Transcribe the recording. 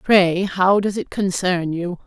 Pray, how does it concern you?